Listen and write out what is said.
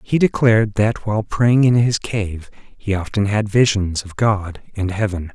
He declared that while praying in his cave, he often had visions of God and heaven.